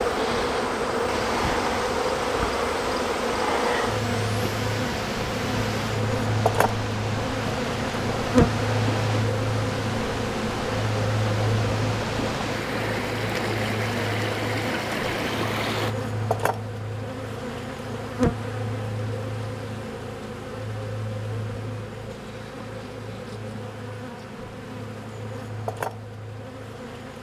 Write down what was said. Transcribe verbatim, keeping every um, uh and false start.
(no speech)